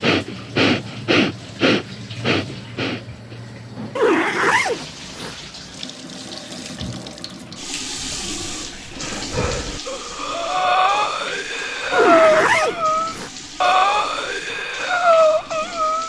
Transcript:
(no speech)